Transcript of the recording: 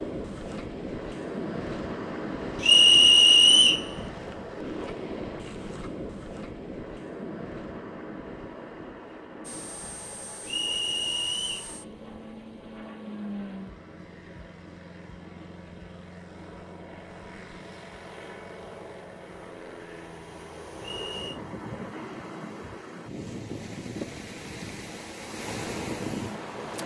(no speech)